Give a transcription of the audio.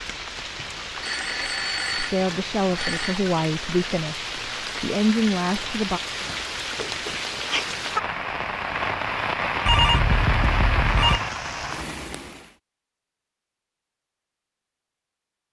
sailed the Shellphant to Hawaii to be finished. The engine lashed to the box.